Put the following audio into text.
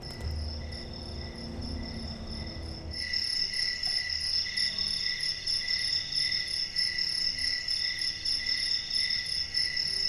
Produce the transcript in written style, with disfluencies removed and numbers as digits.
(no speech)